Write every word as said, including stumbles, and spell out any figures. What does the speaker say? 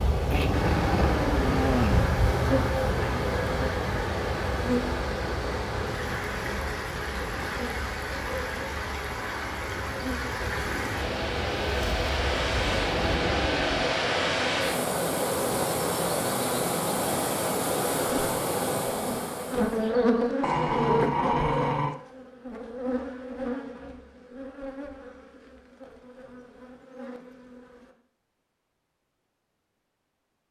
(no speech)